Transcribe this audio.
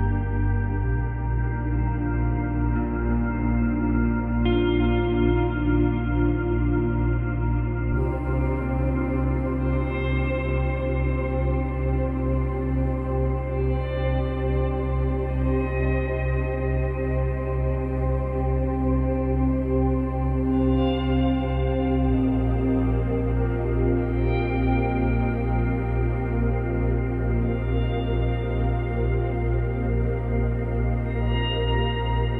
(no speech)